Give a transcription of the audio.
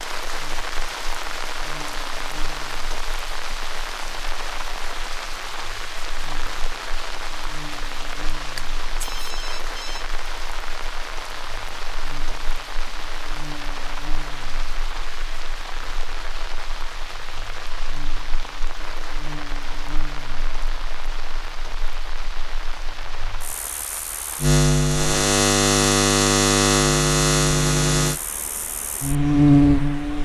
(no speech)